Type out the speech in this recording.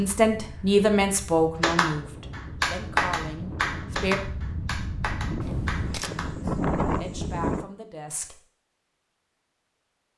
Instant, neither man spoke nor moved. Then calling, Spirit edged back from the desk